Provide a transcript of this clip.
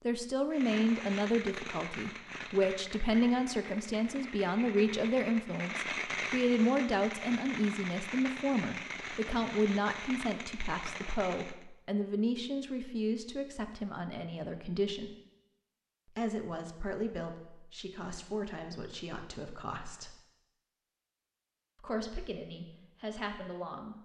There still remained another difficulty, which, depending on circumstances beyond the reach of their influence, created more doubts and uneasiness than the former. The Count would not consent to pass the Po, and the Venetians refused to accept him on any other condition. As it was partly built, she cost 4 times what she ought to have cost. Of course, Pickaninny has happened along,